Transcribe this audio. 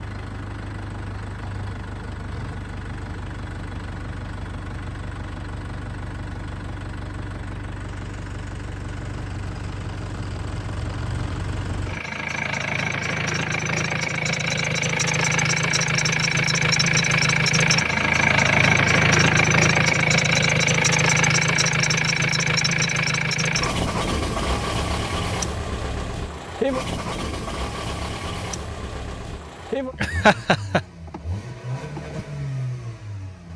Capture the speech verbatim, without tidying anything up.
Him. Him.